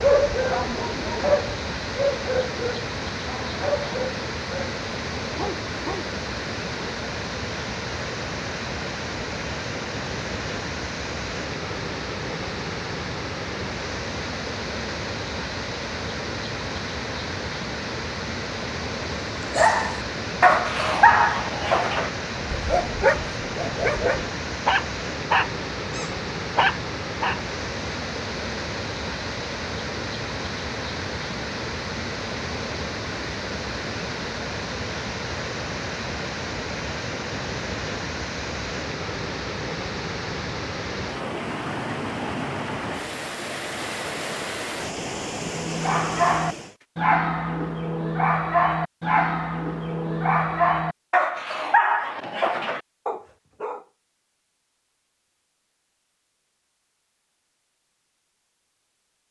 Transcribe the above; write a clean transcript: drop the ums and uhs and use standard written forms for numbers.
(no speech)